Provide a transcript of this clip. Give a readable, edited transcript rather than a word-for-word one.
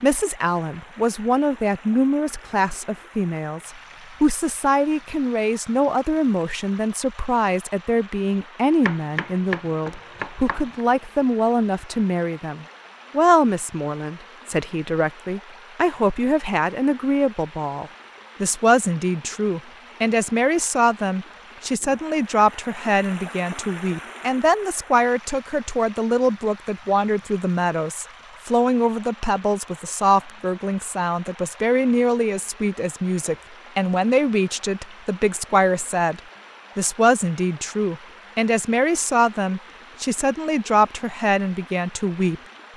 Mrs. Allen was one of that numerous class of females whose society can raise no other emotion than surprise at there being any men in the world who could like them well enough to marry them. "Well, Miss Moreland," said he directly, "I hope you have had an agreeable ball." This was indeed true, and as Mary saw them, she suddenly dropped her head and began to weep. And then the squire took her toward the little brook that wandered through the meadows, flowing over the pebbles with a soft gurgling sound that was very nearly as sweet as music. And when they reached it, the big squire said, this was indeed true, and as Mary saw them, she suddenly dropped her head and began to weep.